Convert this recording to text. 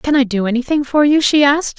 "Can I do anything for you?" she asked.